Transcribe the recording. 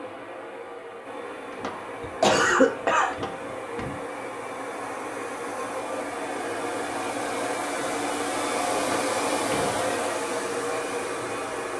(no speech)